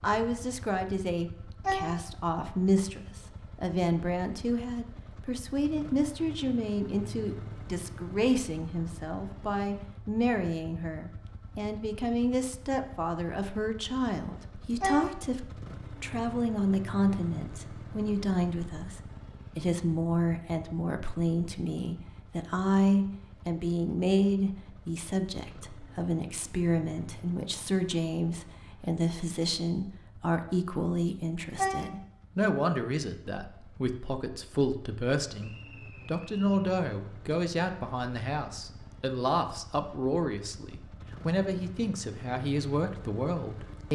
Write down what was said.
I was described as a cast-off mistress of Van Brandt who had persuaded Mr. Germain into disgracing himself by marrying her and becoming the stepfather of her child. You talked of traveling on the continent when you dined with us. It is more and more plain to me that I am being made the subject of an experiment in which Sir James and the physician are equally interested. No wonder is it that, with pockets full to bursting, Dr. Nordau goes out behind the house and laughs uproariously whenever he thinks of how he has worked the world.